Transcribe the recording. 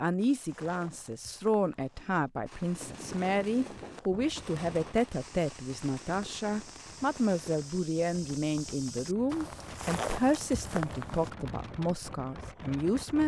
uneasy glances thrown at her by Princess Mary, who wished to have a tête-à-tête with Natasha, Mademoiselle Bourienne remained in the room and persistently talked about Moscow's amusement